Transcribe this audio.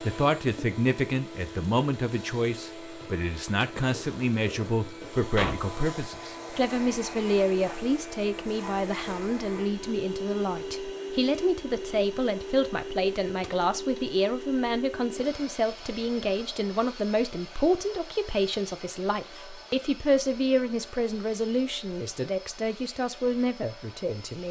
The thought is significant at the moment of a choice, but it is not constantly measurable for practical purposes. Clever Mrs. Valeria, please take me by the hand and lead me into the light. He led me to the table and filled my plate and my glass with the air of a man who considered himself to be engaged in one of the most important occupations of his life. If you persevere in his present resolution, Mr. Dexter, Eustace will never return to me.